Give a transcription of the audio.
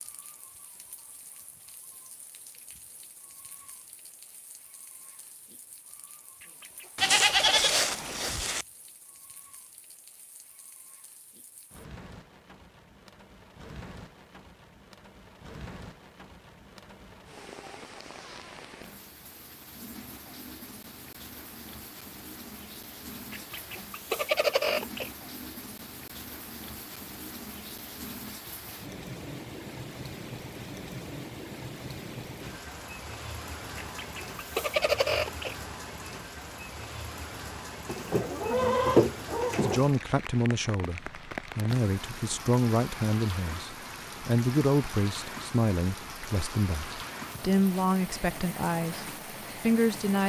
John clapped him on the shoulder, and Mary took his strong right hand in hers, and the good old priest, smiling, blessed them both. Dim, long, expectant eyes. Fingers denied